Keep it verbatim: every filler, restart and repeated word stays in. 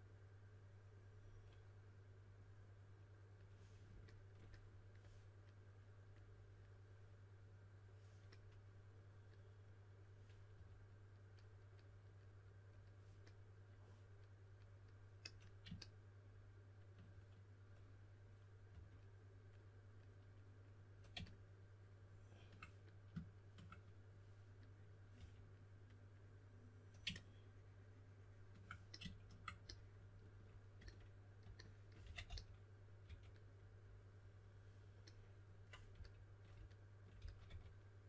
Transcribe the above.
(no speech)